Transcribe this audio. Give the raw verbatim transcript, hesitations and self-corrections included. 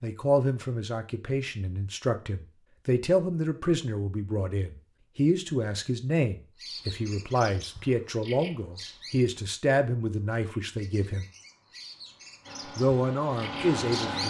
They call him from his occupation and instruct him. They tell him that a prisoner will be brought in. He is to ask his name. If he replies, Pietro Longo, he is to stab him with the knife which they give him. Though unarmed, he is able to